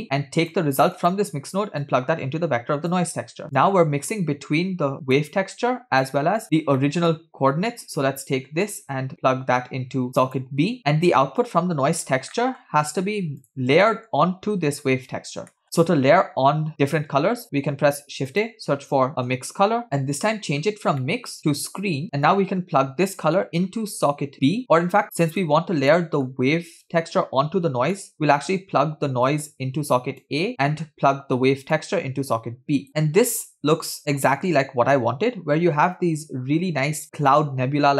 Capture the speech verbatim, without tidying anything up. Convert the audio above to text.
and take the result from this mix node and plug that into the vector of the noise texture. Now we're mixing between the wave texture as well as the original coordinates. So let's take this and plug that into socket B, and the output from the noise texture has to be layered onto this wave texture. So to layer on different colors, we can press Shift A, search for a mix color, and this time change it from mix to screen. And now we can plug this color into socket B, or in fact, since we want to layer the wave texture onto the noise, we'll actually plug the noise into socket A and plug the wave texture into socket B. And this looks exactly like what I wanted, where you have these really nice cloud nebula